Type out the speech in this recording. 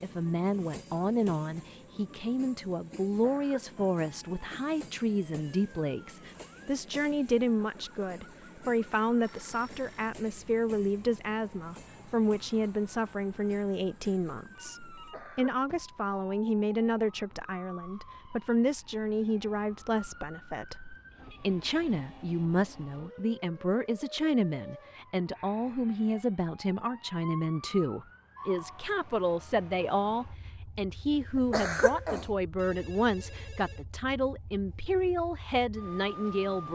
If a man went on and on, he came into a glorious forest with high trees and deep lakes. This journey did him much good, for he found that the softer atmosphere relieved his asthma, from which he had been suffering for nearly 18 months. In August following he made another trip to Ireland, but from this journey he derived less benefit. In China, you must know, the emperor is a Chinaman, and all whom he has about him are Chinamen too. "Is capital," said they all, and he who had brought the toy bird at once got the title Imperial Head Nightingale